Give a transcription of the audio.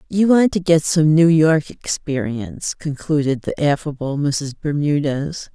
"You want to get some New York experience," concluded the affable Mrs. Bermudez.